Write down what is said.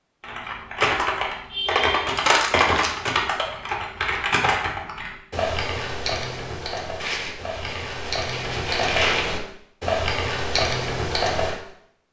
(no speech)